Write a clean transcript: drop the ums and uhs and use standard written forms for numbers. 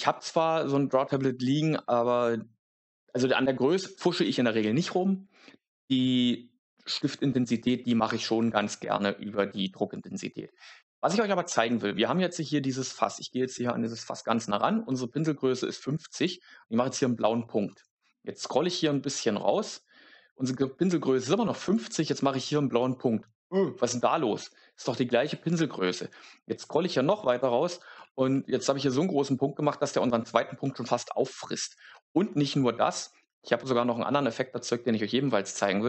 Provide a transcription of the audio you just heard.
Ich habe zwar so ein Draw-Tablet liegen, aber also an der Größe pfusche ich in der Regel nicht rum. Die Stiftintensität, die mache ich schon ganz gerne über die Druckintensität. Was ich euch aber zeigen will, wir haben jetzt hier dieses Fass. Ich gehe jetzt hier an dieses Fass ganz nah ran. Unsere Pinselgröße ist 50. Ich mache jetzt hier einen blauen Punkt. Jetzt scrolle ich hier ein bisschen raus. Unsere Pinselgröße ist immer noch 50. Jetzt mache ich hier einen blauen Punkt. Was ist denn da los? Ist doch die gleiche Pinselgröße. Jetzt scrolle ich ja noch weiter raus und jetzt habe ich hier so einen großen Punkt gemacht, dass der unseren zweiten Punkt schon fast auffrisst. Und nicht nur das, ich habe sogar noch einen anderen Effekt erzeugt, den ich euch ebenfalls zeigen will.